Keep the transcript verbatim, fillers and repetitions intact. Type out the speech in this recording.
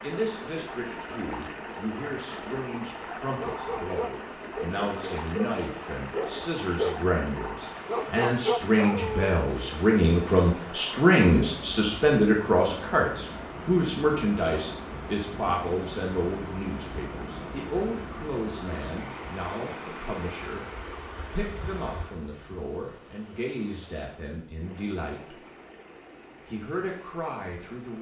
In this district two, you hear strange trumpets blow, announcing knife and scissors grinders, and strange bells ringing from strings suspended across carts, whose merchandise is bottles and old newspapers. The old clothes man, now a publisher, picked them up from the floor and gazed at them in delight. He heard a cry through the